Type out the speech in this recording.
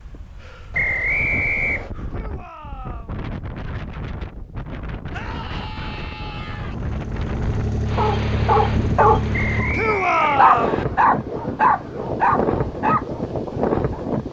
(no speech)